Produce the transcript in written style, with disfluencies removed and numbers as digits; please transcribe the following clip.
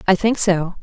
I think so.